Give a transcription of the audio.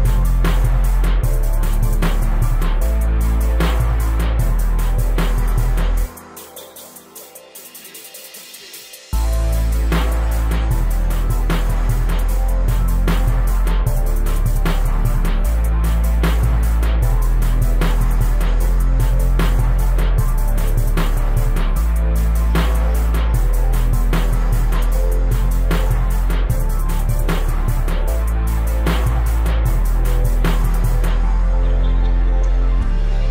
(no speech)